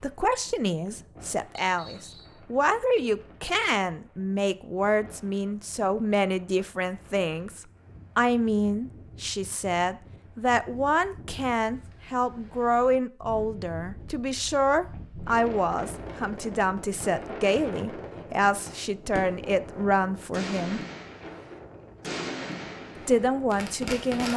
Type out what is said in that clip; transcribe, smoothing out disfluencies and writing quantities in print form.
"The question is," said Alice, "whether you can make words mean so many different things." "I mean," she said, "that one can't help growing older." "To be sure I was," Humpty Dumpty said gaily, as she turned it round for him. "Didn't want to begin